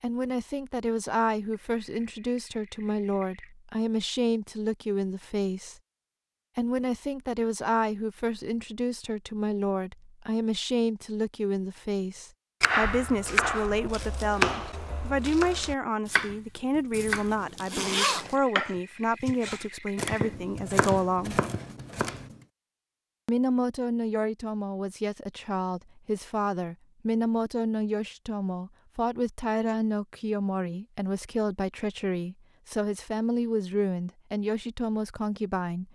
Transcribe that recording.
And when I think that it was I who first introduced her to my lord, I am ashamed to look you in the face. And when I think that it was I who first introduced her to my lord, I am ashamed to look you in the face. My business is to relate what befell me. If I do my share honestly, the candid reader will not, I believe, quarrel with me for not being able to explain everything as I go along. Minamoto no Yoritomo was yet a child. His father, Minamoto no Yoshitomo, fought with Taira no Kiyomori and was killed by treachery. So his family was ruined, and Yoshitomo's concubine,